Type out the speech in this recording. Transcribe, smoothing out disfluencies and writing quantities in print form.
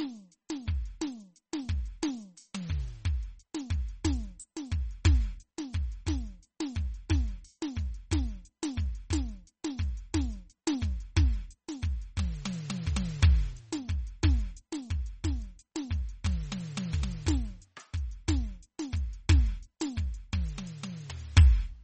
(no speech)